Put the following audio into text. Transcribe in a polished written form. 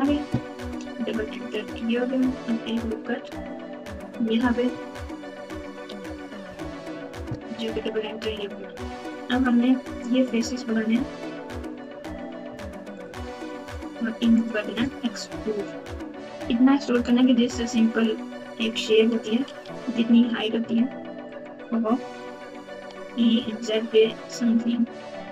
double click that here again and take a look at यहाँ पे double enter ये अब हमने ये फेसेस बनाने हैं और इनको कर देना एक्सपोर्ट। इतना एक्सपोर्ट करना कि जिससे सिंपल एक शेप होती है जितनी हाइट होती है और ये एग्जैक्ट समथिंग